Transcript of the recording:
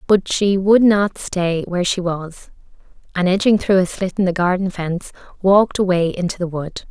But she would not stay where she was, and edging through a slit in the garden fence, walked away into the wood.